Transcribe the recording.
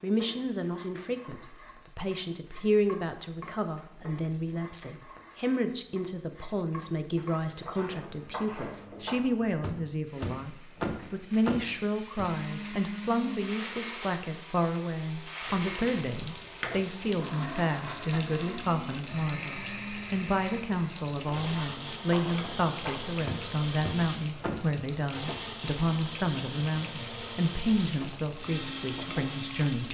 Remissions are not infrequent, the patient appearing about to recover and then relapsing. Hemorrhage into the pons may give rise to contracted pupils. She bewailed his evil lot with many shrill cries and flung the useless placket far away. On the third day, they sealed him fast in a goodly coffin of marble, and by the counsel of all men laid him softly to rest on that mountain where they died, and upon the summit of the mountain, and pained himself grievously for his journey